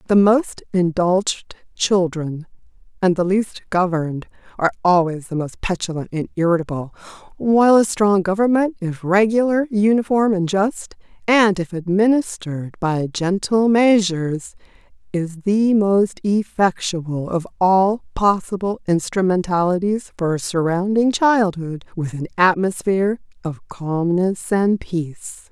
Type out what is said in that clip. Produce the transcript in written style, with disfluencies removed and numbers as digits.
The most indulged children and the least governed are always the most petulant and irritable, while a strong government, if regular, uniform, and just, and if administered by gentle measures, is the most effectual of all possible instrumentalities for surrounding childhood with an atmosphere of calmness and peace.